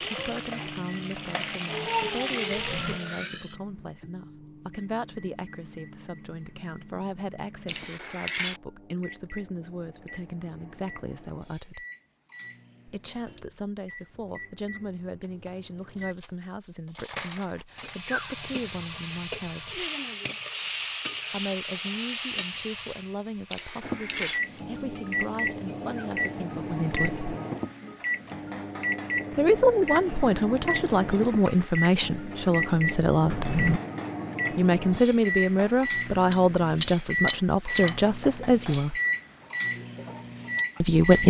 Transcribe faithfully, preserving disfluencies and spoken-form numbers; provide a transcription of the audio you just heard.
The spoken, calm, methodical man, with all the events within me noticeable commonplace enough. I can vouch for the accuracy of the subjoined account, for I have had access to Lestrade's notebook, in which the prisoner's words were taken down exactly as they were uttered. It chanced that some days before, a gentleman who had been engaged in looking over some houses in the Brixton Road had dropped the key of one of them in my carriage. I made it as amusing and cheerful and loving as I possibly could. Everything bright and funny I could think of went into it. "There is only one point on which I should like a little more information," Sherlock Holmes said at last. "You may consider me to be a murderer, but I hold that I am just as much an officer of justice as you are." The interview went